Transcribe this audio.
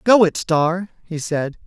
"Go it, Star," he said.